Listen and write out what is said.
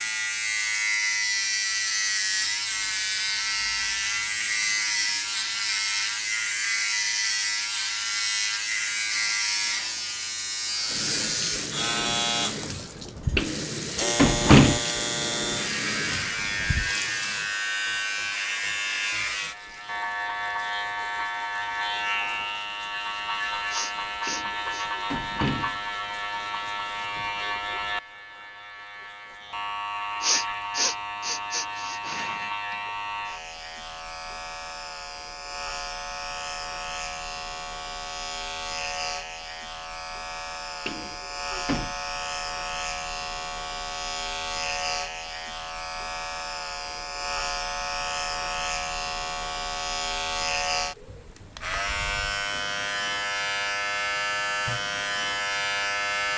(no speech)